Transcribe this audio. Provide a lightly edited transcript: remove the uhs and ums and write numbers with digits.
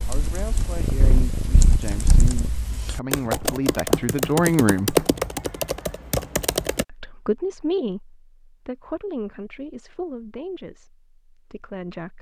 I was aroused by hearing Mr. Jameson coming rapidly back through the drawing room. Goodness me, the Quadling country is full of dangers, declared Jack.